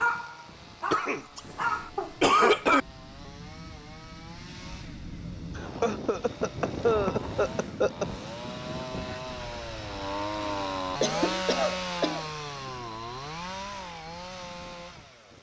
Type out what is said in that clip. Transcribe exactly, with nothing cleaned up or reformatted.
(no speech)